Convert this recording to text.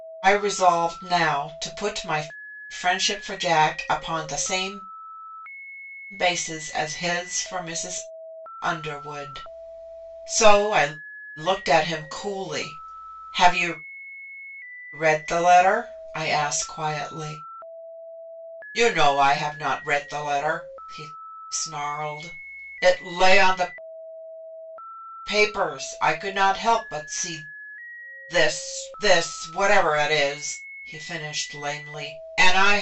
I resolved now to put my friendship for Jack upon the same basis as his for Mrs. Underwood. So I looked at him coolly. "Have you read the letter?" I asked quietly. "You know I have not read the letter," he snarled. "It lay on the papers. I could not help but see this whatever it is," he finished lamely, "and I